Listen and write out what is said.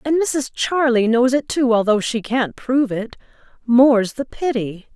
And Mrs. Charlie knows it too, although she can't prove it. More's the pity.